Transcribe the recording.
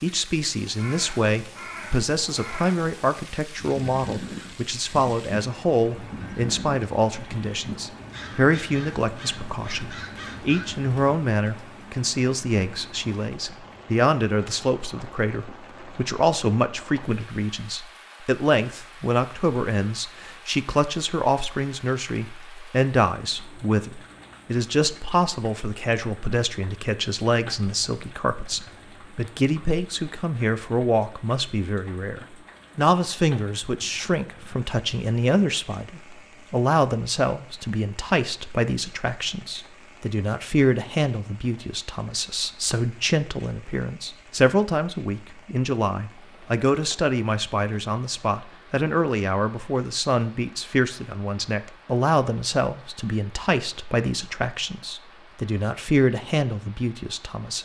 Each species, in this way, possesses a primary architectural model which is followed as a whole in spite of altered conditions. Very few neglect this precaution. Each, in her own manner, conceals the eggs she lays. Beyond it are the slopes of the crater, which are also much frequented regions. At length, when October ends, she clutches her offspring's nursery and dies with it. It is just possible for the casual pedestrian to catch his legs in the silky carpets, but giddy pigs who come here for a walk must be very rare. Novice fingers, which shrink from touching any other spider, allow themselves to be enticed by these attractions. They do not fear to handle the beauteous Thomisus, so gentle in appearance. Several times a week, in July, I go to study my spiders on the spot at an early hour before the sun beats fiercely on one's neck. Allow themselves to be enticed by these attractions. They do not fear to handle the beauteous Thomisus.